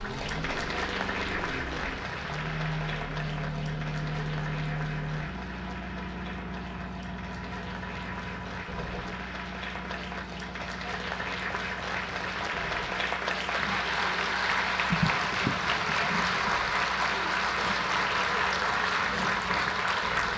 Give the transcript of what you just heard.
(no speech)